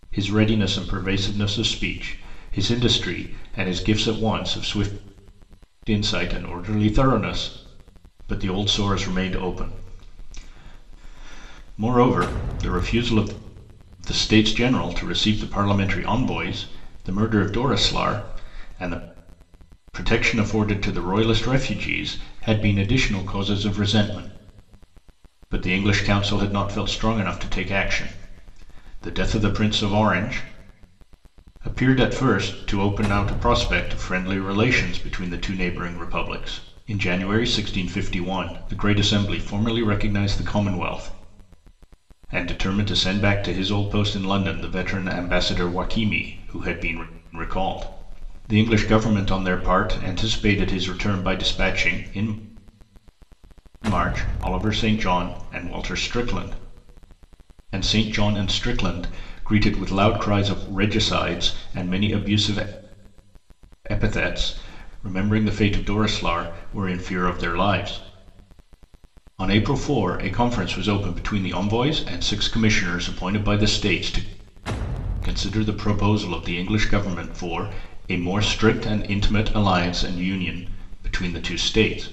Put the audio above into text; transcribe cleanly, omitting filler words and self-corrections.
His readiness and persuasiveness of speech, his industry, and his gifts at once of swift insight and orderly thoroughness. But the old sores remained open. Moreover, the refusal of the States General to receive the parliamentary envoys, the murder of Doreslaer, and the protection afforded to the royalist refugees had been additional causes of resentment. But the English council had not felt strong enough to take action. The death of the Prince of Orange appeared at first to open out a prospect of friendly relations between the two neighbouring republics. In January 1651, the Great Assembly formally recognized the Commonwealth and determined to send back to his old post in London the veteran ambassador Joachimi, who had been recalled. The English government, on their part, anticipated his return by dispatching, in March, Oliver St. John and Walter Strickland. And St. John and Strickland, greeted with loud cries of regicides and many abusive epithets, remembering the fate of Doreslaer, were in fear of their lives. On April 4, a conference was opened between the envoys and 6 commissioners appointed by the States to consider the proposal of the English government for a more strict and intimate alliance and union between the two states.